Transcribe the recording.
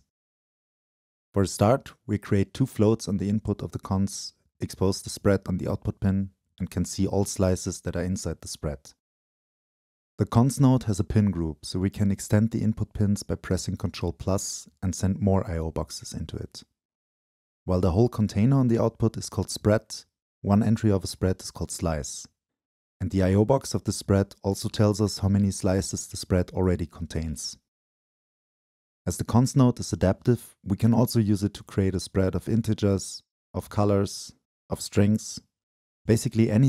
For a start, we create 2 floats on the input of the cons, expose the spread on the output pin, and can see all slices that are inside the spread. The cons node has a pin group, so we can extend the input pins by pressing Ctrl+ and send more I/O boxes into it. While the whole container on the output is called spread, one entry of a spread is called slice. And the I/O box of the spread also tells us how many slices the spread already contains. As the cons node is adaptive, we can also use it to create a spread of integers, of colors, of strings, basically anything